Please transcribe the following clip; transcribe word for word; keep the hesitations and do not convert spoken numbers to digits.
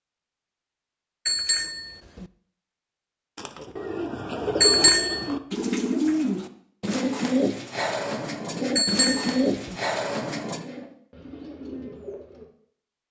(no speech)